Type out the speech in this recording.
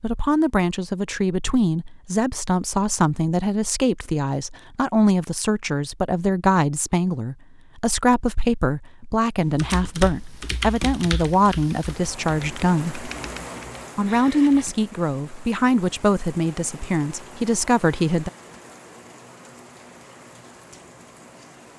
But upon the branches of a tree between, Zeb Stump saw something that had escaped the eyes, not only of the searchers, but of their guide, Spangler. A scrap of paper, blackened and half-burnt, evidently the wadding of a discharged gun. On rounding the mesquite grove, behind which both had made disappearance, he discovered he had